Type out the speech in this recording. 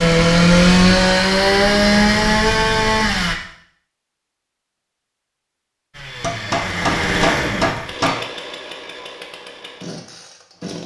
(no speech)